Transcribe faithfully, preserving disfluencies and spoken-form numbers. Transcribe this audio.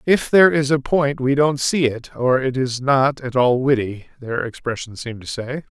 If there is a point, we don't see it, or it is not at all witty, their expressions seem to say.